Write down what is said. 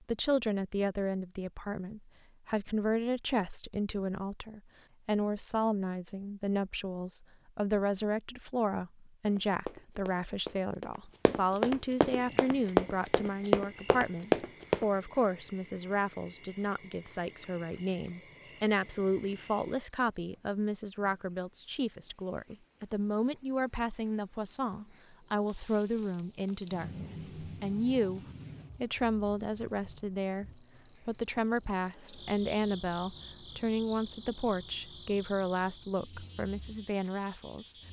The children at the other end of the apartment had converted a chest into an altar, and were solemnizing the nuptials of the resurrected Flora and Jack, the raffish sailor doll. The following Tuesday afternoon brought to my New York apartment, for of course Mrs. Raffles did not give Sykes her right name, an absolutely faultless copy of Mrs. Rockerbilt's chiefest glory. At the moment you are passing the Poisson, I will throw the room into darkness, and you... It trembled as it rested there, but the tremor passed, and Annabel, turning once at the porch, gave her a last look for Mrs. Van Raffles,